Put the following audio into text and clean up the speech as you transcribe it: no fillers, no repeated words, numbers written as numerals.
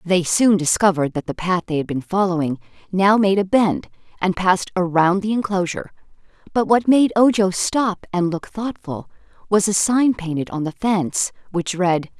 They soon discovered that the path they had been following now made a bend and passed around the enclosure. But what made Ojo stop and look thoughtful was a sign painted on the fence, which read,